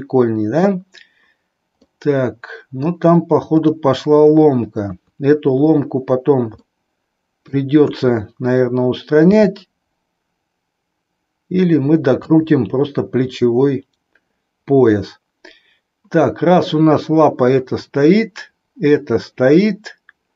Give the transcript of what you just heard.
прикольней, да? Так, ну там походу пошла ломка. Эту ломку потом придется, наверное, устранять. Или мы докрутим просто плечевой пояс. Так, раз у нас лапа это стоит,